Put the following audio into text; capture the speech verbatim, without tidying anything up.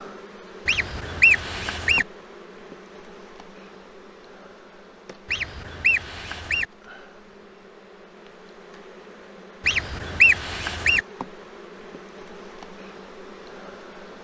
(no speech)